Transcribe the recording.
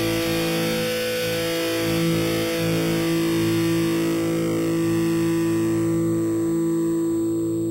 (no speech)